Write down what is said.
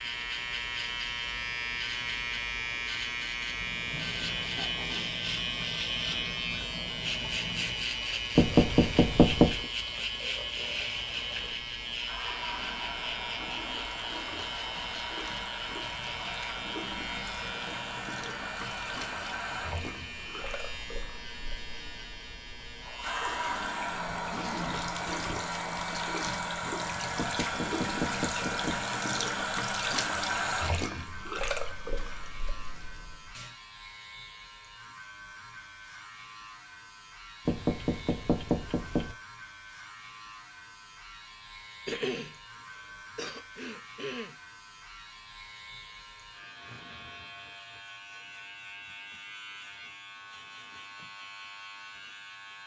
(no speech)